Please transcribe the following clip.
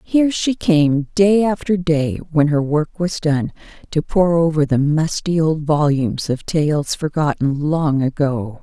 Here she came day after day when her work was done to pore over the musty old volumes of tales forgotten long ago.